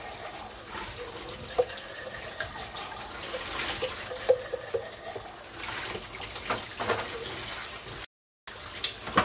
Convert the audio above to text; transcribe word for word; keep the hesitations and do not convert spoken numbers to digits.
(no speech)